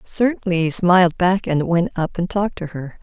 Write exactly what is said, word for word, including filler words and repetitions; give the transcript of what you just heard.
Certainly he smiled back and went up and talked to her.